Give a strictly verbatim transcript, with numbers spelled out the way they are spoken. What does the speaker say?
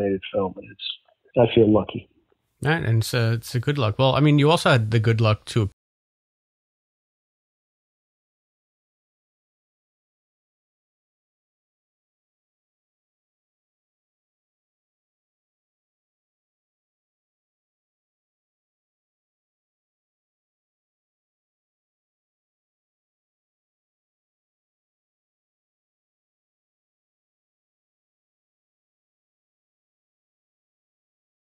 film. And it's, I feel lucky. Right, and it's a, it's a good luck. Well, I mean, you also had the good luck to